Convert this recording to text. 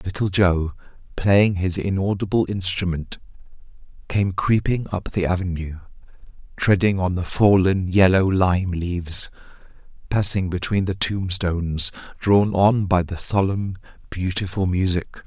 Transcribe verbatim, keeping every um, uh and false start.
Little Joe, playing his inaudible instrument, came creeping up the avenue, treading on the fallen yellow lime leaves, passing between the tombstones, drawn on by the solemn, beautiful music.